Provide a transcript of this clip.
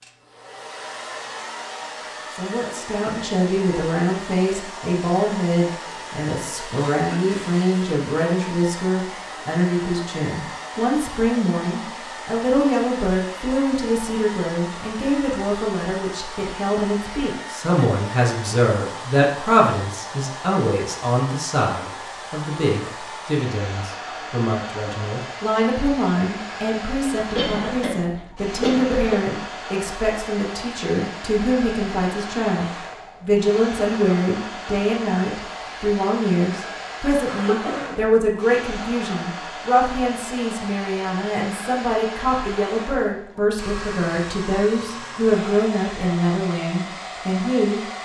Somewhat stout and chubby with a round face, a bald head, and a scraggly fringe of reddish whisker underneath his chin. One spring morning, a little yellow bird flew into the cedar grove and gave the dwarf a letter which it held in its beak. Someone has observed that Providence is always on the side of the big dividends, remarked Reginald. Line upon line, and precept upon precept, the tender parent expects from the teacher to whom he confides his child vigilance unwearied, day and night, through long years. Presently there was a great confusion. Rough hands seized Mariana, and somebody caught the yellow bird. First, with regard to those who have grown up in another land, and who,